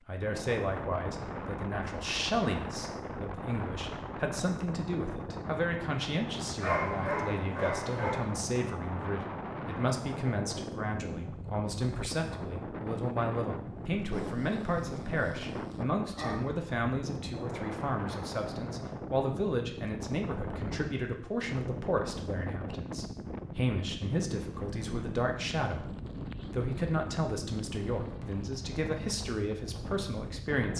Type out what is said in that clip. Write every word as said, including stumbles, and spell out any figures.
I dare say, likewise, that the natural shelliness of English had something to do with it. How very conscientious you are, laughed Lady Augusta, her tone savoring of it. It must be commenced gradually, almost imperceptibly, little by little. Came to it from many parts of the parish, amongst whom were the families of two or three farmers of substance, while the village and its neighborhood contributed a portion of the poorest of their inhabitants. Hamish and his difficulties were the dark shadow, though he could not tell this to Mister Yorke. Vinces to give a history of his personal experience